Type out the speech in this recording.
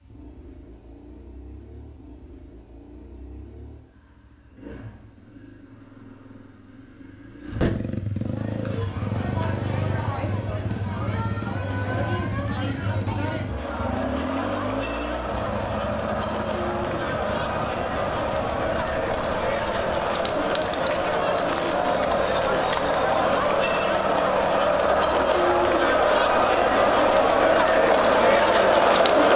(no speech)